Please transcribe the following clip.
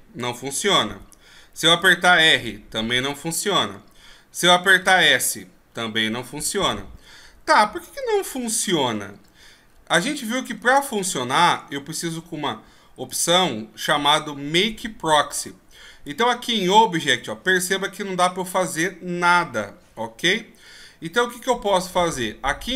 Não funciona. Se eu apertar R, também não funciona. Se eu apertar S, também não funciona. Tá, por que não funciona? A gente viu que para funcionar, eu preciso com uma opção chamada Make Proxy. Então aqui em Object, ó, perceba que não dá para eu fazer nada, ok? Então o que eu posso fazer? Aqui